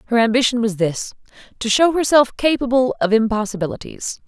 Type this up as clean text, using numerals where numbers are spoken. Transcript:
Her ambition was this: to show herself capable of impossibilities.